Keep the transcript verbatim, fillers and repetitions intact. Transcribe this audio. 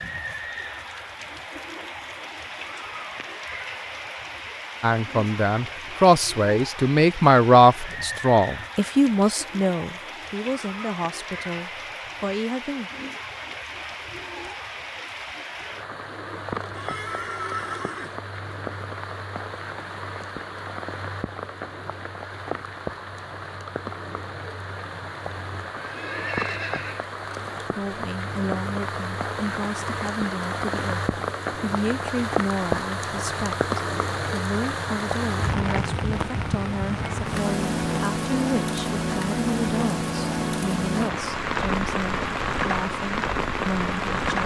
and from them crossways to make my raft strong. If you must know, he was in the hospital, for he had been... along with him and caused the Cavendale to the earth. If you treat Nora with respect, the Lord of the Lord will rest will effect on her, supporting, after which, with guiding of the dogs, meaning us, James laughing, murmured with